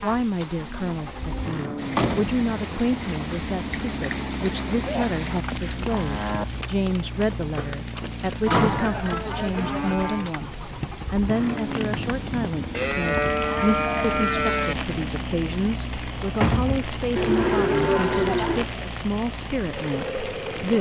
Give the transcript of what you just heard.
"Why, my dear Colonel," said he, "would you not acquaint me with that secret which this letter hath disclosed?" James read the letter, at which his countenance changed more than once, and then, after a short silence, said, "Meetly constructed for these occasions, with a hollow space in the bottom into which fits a small spirit lamp.